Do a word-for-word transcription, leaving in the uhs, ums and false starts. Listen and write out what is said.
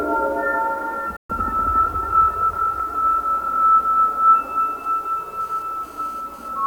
(no speech)